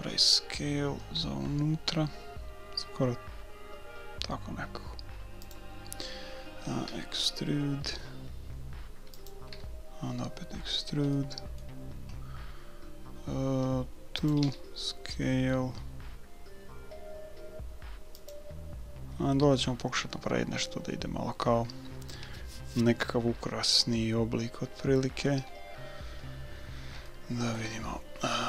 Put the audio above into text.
Price scale za unutra. Skoro tako nekako. Extrude. Onda opet extrude. Tu scale. Dole ćemo pokušati napraviti nešto da ide malo kao nekakav ukrasni oblik otprilike. Da vidimo.